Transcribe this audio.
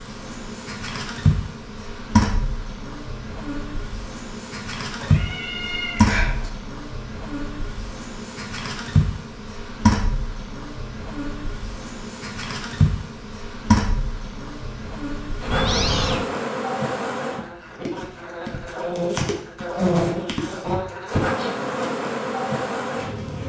(no speech)